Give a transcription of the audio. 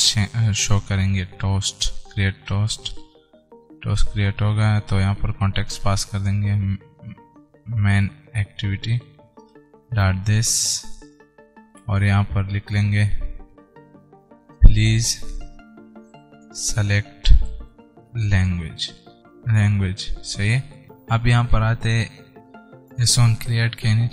Show करेंगे toast create toast create होगा तो यहाँ पर कॉन्टेक्स्ट पास कर देंगे मेन एक्टिविटी डॉट दिस और यहाँ पर लिख लेंगे प्लीज सेलेक्ट लैंग्वेज सही है। अब यहाँ पर आते हैं इस ऑन क्रिएट के नीचे